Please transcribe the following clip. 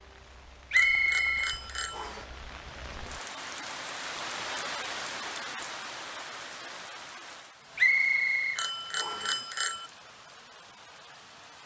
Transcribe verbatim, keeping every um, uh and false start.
(no speech)